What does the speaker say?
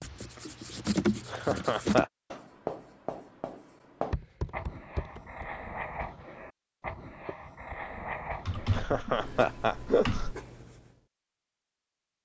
(no speech)